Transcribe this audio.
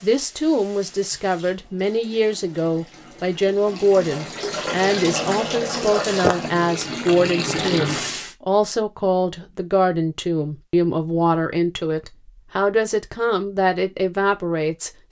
This tomb was discovered many years ago by General Gordon and is often spoken of as Gordon's tomb, also called the Garden Tomb, volume of water into it. How does it come that it evaporates